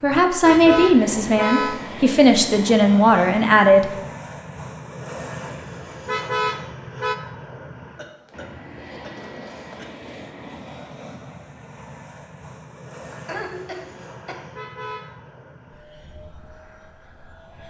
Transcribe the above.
"Perhaps I may be, Mrs. Van." He finished the gin and water and added,